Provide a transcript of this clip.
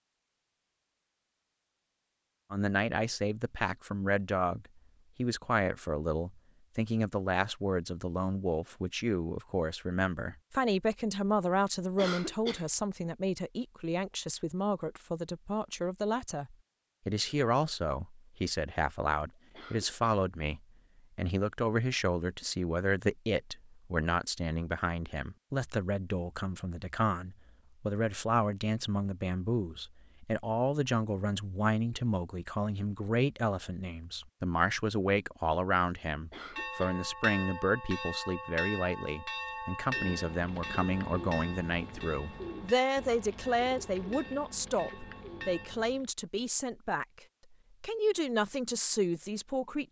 On the night I saved the pack from Red Dog, he was quiet for a little, thinking of the last words of the lone wolf, which you, of course, remember. Fanny beckoned her mother out of the room and told her something that made her equally anxious with Margaret for the departure of the latter. "It is here also," he said half aloud. "It has followed me," and he looked over his shoulder to see whether the "it" were not standing behind him. "Let the red doe come from the Deccan, or the red flower dance among the bamboos, and all the jungle runs whining to Mowgli, calling him great elephant names." The marsh was awake all around him, for in the spring the bird people sleep very lightly, and companies of them were coming or going the night through. There they declared they would not stop. They claimed to be sent back. Can you do nothing to soothe these poor creatures?